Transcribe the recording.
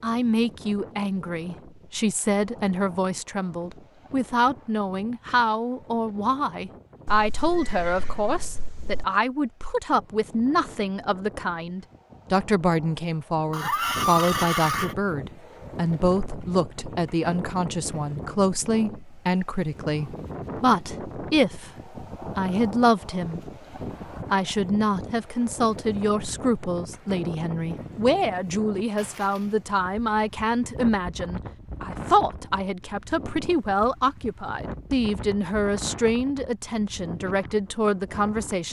"I make you angry," she said, and her voice trembled, without knowing how or why. I told her, of course, that I would put up with nothing of the kind. Dr. Barden came forward, followed by Dr. Bird, and both looked at the unconscious one closely and critically. "But if I had loved him, I should not have consulted your scruples, Lady Henry. Where Julie has found the time, I can't imagine. I thought I had kept her pretty well occupied." Perceived in her a strained attention directed toward the conversation